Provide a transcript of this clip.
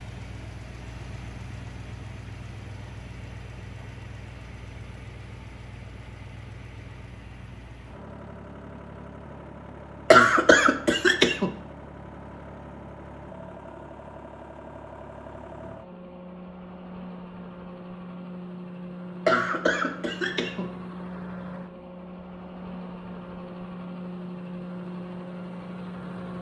(no speech)